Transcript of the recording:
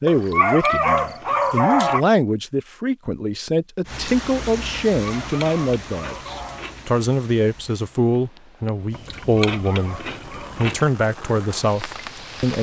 They were wicked men, and used language that frequently sent a tinkle of shame to my mud guards. Tarzan of the Apes is a fool and a weak old woman. And he turned back toward the south.